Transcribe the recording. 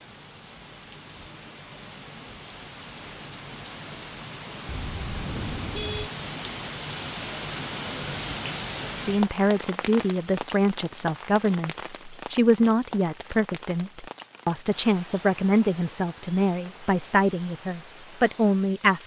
The imperative duty of this branch of self-government. She was not yet perfect in it. Lost a chance of recommending himself to Mary by siding with her, but only after